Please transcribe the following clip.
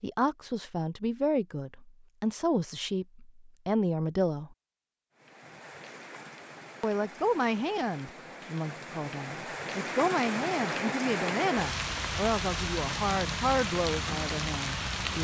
The ox was found to be very good, and so was the sheep, and the armadillo. "Boy, let go my hand," the monkey called out. "Let go my hand and give me a banana, or else I'll give you a hard, hard blow with my other hand."